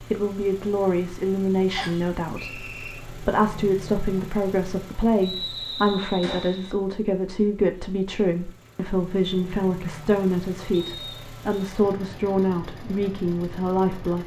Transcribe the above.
It will be a glorious illumination, no doubt. But as to its stopping the progress of the play, I'm afraid that it is altogether too good to be true. The full vision fell like a stone at his feet, and the sword was drawn out, reeking with her lifeblood.